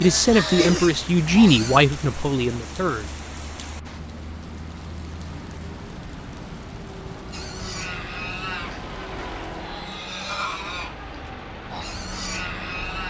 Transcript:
It is said of the Empress Eugenie, wife of Napoleon III.